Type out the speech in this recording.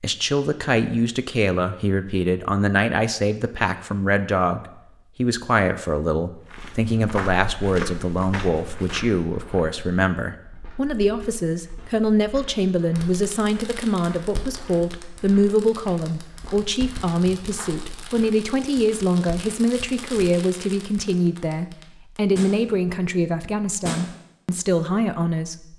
"Is Chill the Kite used to Kayla," he repeated, "on the night I saved the pack from Red Dog?" He was quiet for a little, thinking of the last words of the lone wolf, which you, of course, remember. One of the officers, Colonel Neville Chamberlain, was assigned to the command of what was called the Movable Column, or Chief Army of Pursuit. For nearly 20 years longer, his military career was to be continued there, and in the neighbouring country of Afghanistan, and still higher honours.